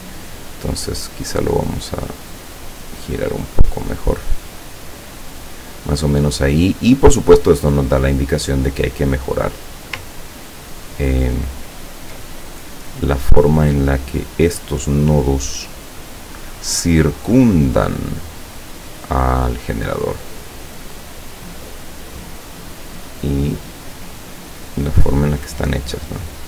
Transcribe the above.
entonces quizá lo vamos a girar un poco mejor, más o menos ahí. Y por supuesto esto nos da la indicación de que hay que mejorar la forma en la que estos nodos circundan al generador y la forma en la que están hechas, ¿no?